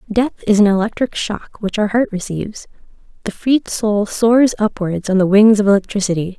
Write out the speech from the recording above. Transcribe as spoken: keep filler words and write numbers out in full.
Death is an electric shock which our heart receives. The freed soul soars upwards on the wings of electricity,